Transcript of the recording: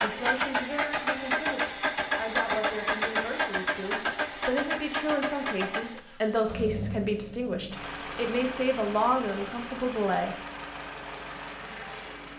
It's like these very different things. I got lucky at the university too. But this may be true in some cases, and those cases can be distinguished. It may save a long and uncomfortable delay.